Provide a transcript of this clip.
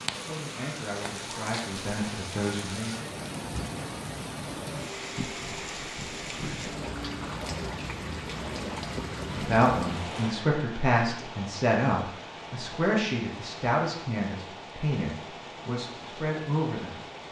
Now, when the script are passed and set up, a square sheet of the stoutest canvas, painted, was spread over them.